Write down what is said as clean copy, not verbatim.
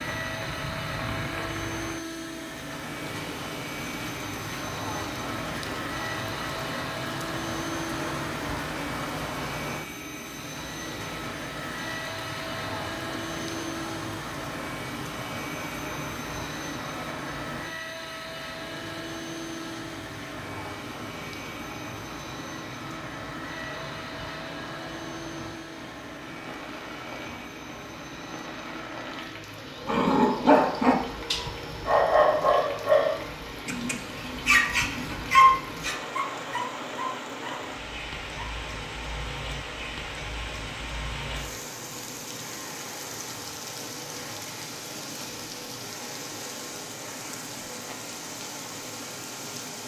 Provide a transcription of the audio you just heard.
(no speech)